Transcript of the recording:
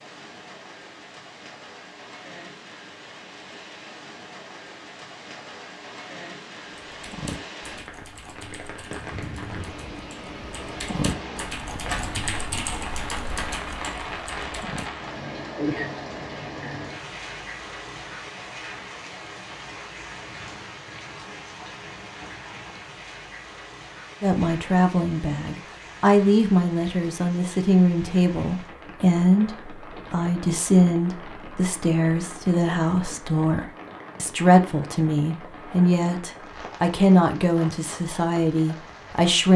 At my traveling bag, I leave my letters on the sitting room table, and I descend the stairs to the house door. It's dreadful to me, and yet I cannot go into society. I shrink